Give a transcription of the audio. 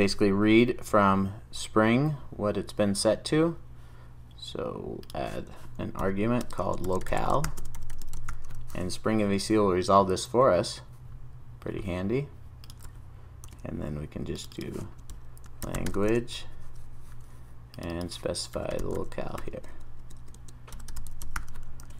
basically read from Spring what it's been set to. So we'll add an argument called locale, and Spring MVC will resolve this for us. Pretty handy. And then we can just do language and specify the locale here.